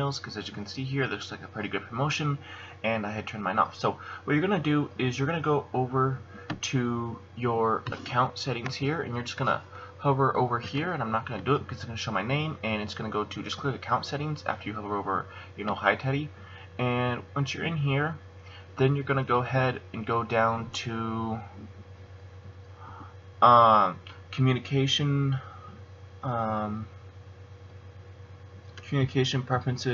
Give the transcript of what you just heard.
because as you can see here, there's like a pretty good promotion, and I had turned mine off. So what you're gonna do is you're gonna go over to your account settings here, and you're just gonna hover over here, and I'm not gonna do it because it's gonna show my name, and it's gonna go to just click account settings after you hover over, you know, Hi Teddy. And once you're in here, then you're gonna go ahead and go down to communication preferences.